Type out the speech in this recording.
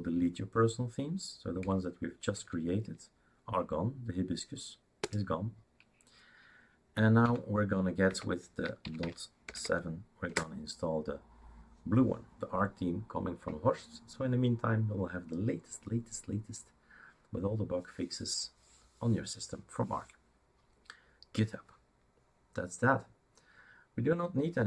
delete your personal themes. So the ones that we've just created are gone. The hibiscus is gone. And now we're going to get with the .7, we're going to install the blue one, the art theme coming from Horst. So in the meantime, you will have the latest with all the bug fixes on your system from Arc. GitHub. That's that. We do not need any